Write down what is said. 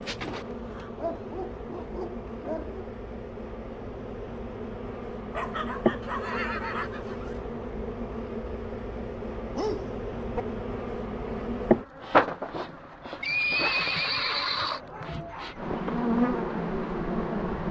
(no speech)